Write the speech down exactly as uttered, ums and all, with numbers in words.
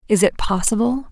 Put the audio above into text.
Is it possible?